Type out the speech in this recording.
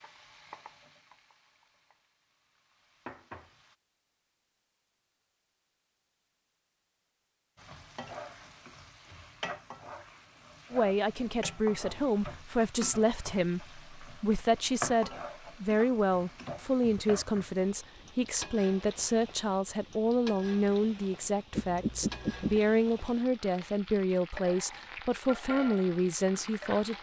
way I can catch Bruce at home, for I've just left him." With that she said, "Very well." Fully into his confidence, he explained that Sir Charles had all along known the exact facts bearing upon her death and burial place, but for family reasons he thought it